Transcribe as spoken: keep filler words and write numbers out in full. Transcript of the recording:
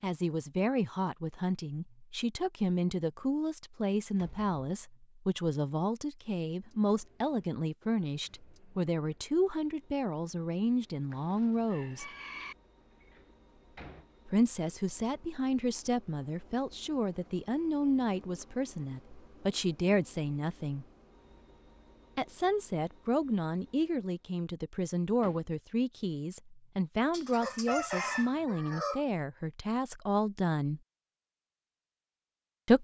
As he was very hot with hunting, she took him into the coolest place in the palace, which was a vaulted cave most elegantly furnished, where there were two hundred barrels arranged in long rows. Princess, who sat behind her stepmother, felt sure that the unknown knight was Percinet, but she dared say nothing. At sunset Grognon eagerly came to the prison door with her three keys, and found Graciosa smiling and fair, her task all done. Took